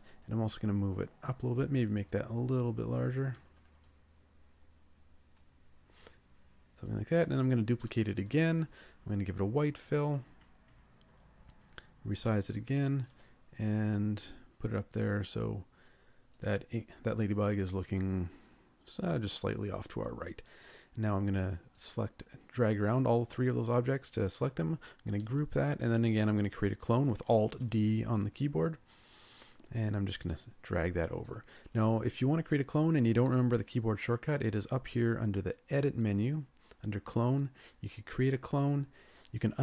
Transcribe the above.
And I'm also going to move it up a little bit, maybe make that a little bit larger. Something like that. And I'm going to duplicate it again. I'm going to give it a white fill. Resize it again and put it up there so that ladybug is looking just slightly off to our right. Now I'm going to drag around all three of those objects to select them. I'm going to group that, and then again I'm going to create a clone with Alt-D on the keyboard. And I'm just going to drag that over. Now, if you want to create a clone and you don't remember the keyboard shortcut, it is up here under the Edit menu, under Clone. You can create a clone. You can